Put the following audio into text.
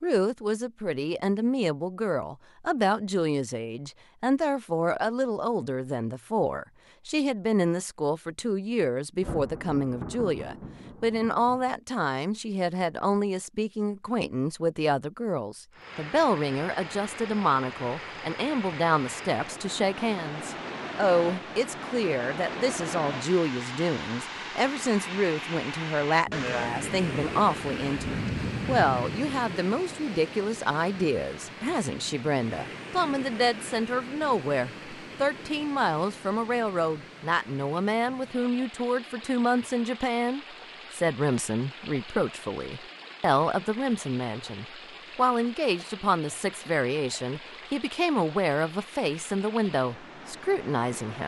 Ruth was a pretty and amiable girl, about Julia's age, and therefore a little older than the four. She had been in the school for 2 years before the coming of Julia, but in all that time she had had only a speaking acquaintance with the other girls. The bell ringer adjusted a monocle and ambled down the steps to shake hands. Oh, it's clear that this is all Julia's doings. Ever since Ruth went into her Latin class, they've been awfully into it. Well, you have the most ridiculous ideas, hasn't she, Brenda? Plumb in the dead center of nowhere, 13 miles from a railroad. Not know a man with whom you toured for 2 months in Japan? Said Remsen, reproachfully. Of the Remsen mansion. While engaged upon the 6th variation, he became aware of a face in the window, scrutinizing him.